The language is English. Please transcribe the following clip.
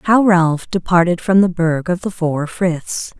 How Ralph Departed from the Burg of the Four Friths.